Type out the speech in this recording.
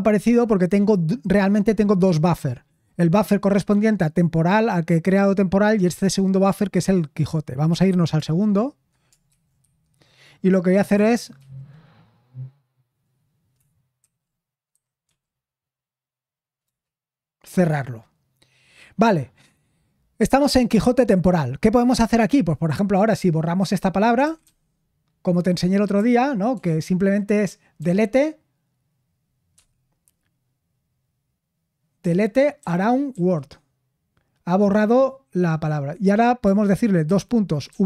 aparecido porque realmente tengo dos buffers. El buffer correspondiente a temporal, al que he creado temporal, y este segundo buffer que es el Quijote. Vamos a irnos al segundo. Y lo que voy a hacer es... cerrarlo. Vale. Estamos en Quijote temporal. ¿Qué podemos hacer aquí? Pues por ejemplo ahora si borramos esta palabra, como te enseñé el otro día, ¿no? Que simplemente es delete around word. Ha borrado la palabra. Y ahora podemos decirle 2 puntos